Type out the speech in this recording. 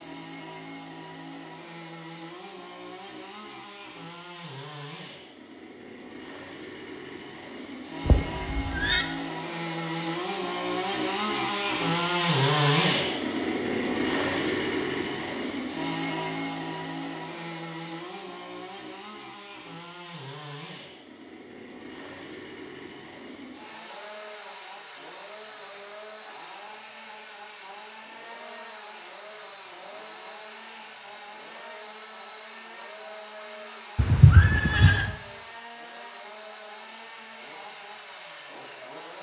(no speech)